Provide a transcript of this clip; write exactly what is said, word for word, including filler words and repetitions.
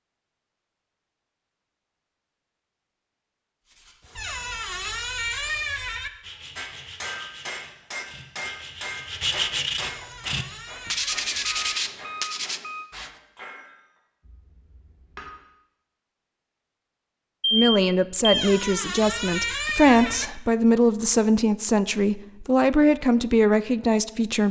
Million upset nature's adjustment. France, by the middle of the seventeenth century, the library had come to be a recognized feature